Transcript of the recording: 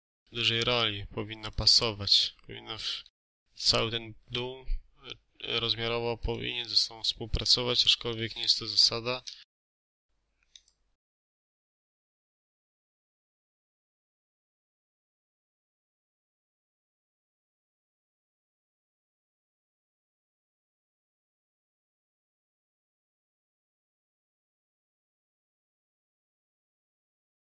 dużej roli. Powinno pasować. Powinno cały ten dół rozmiarowo powinien ze sobą współpracować, aczkolwiek nie jest to zasada.